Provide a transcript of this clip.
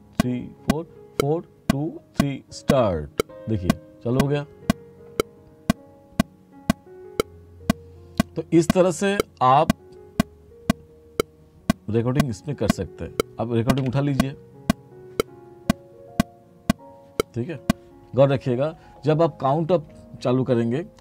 3 4 4 2 3 start. देखिए चलो हो गया। तो इस तरह से आप रिकॉर्डिंग इसमें कर सकते हैं। आप रिकॉर्डिंग उठा लीजिए, ठीक है। गौर रखिएगा, जब आप काउंट अप चालू करेंगे